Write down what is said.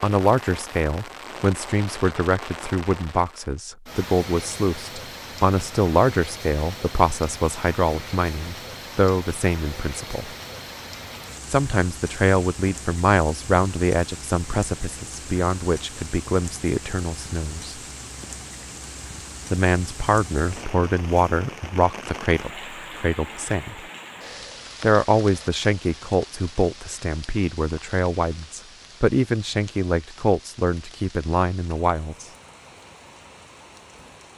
On a larger scale, when streams were directed through wooden boxes, the gold was sluiced. On a still larger scale, the process was hydraulic mining, though the same in principle. Sometimes the trail would lead for miles round the edge of some precipices beyond which could be glimpsed the eternal snows. The man's partner poured in water and rocked the cradled the sand. There are always the shanky colts who bolt to stampede where the trail widens, but even shanky-legged colts learn to keep in line in the wilds.